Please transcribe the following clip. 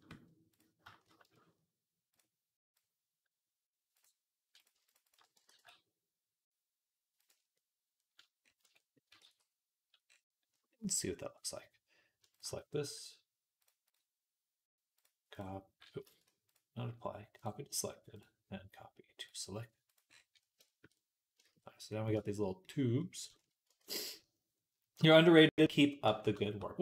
Let's see what that looks like. Select this. Copy. Not apply. Copy to selected. And copy to select. Right, so now we got these little tubes. You're underrated. Keep up the good work.